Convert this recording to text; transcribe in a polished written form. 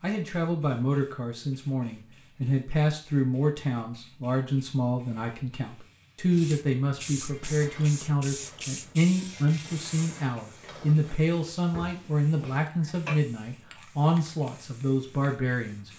I had traveled by motor car since morning, and had passed through more towns, large and small, than I can count. 2 that they must be prepared to encounter at any unforeseen hour, in the pale sunlight or in the blackness of midnight, onslaughts of those barbarians